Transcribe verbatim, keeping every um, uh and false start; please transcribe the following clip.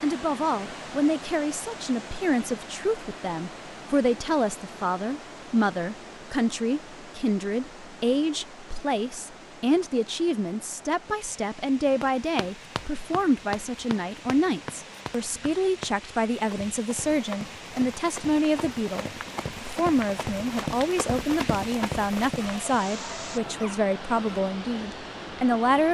and above all, when they carry such an appearance of truth with them, for they tell us the father, mother, country, kindred, age, place, and the achievements step by step and day by day performed by such a knight or knights, were speedily checked by the evidence of the surgeon and the testimony of the beadle, the former of whom had always opened the body and found nothing inside, which was very probable indeed, and the latter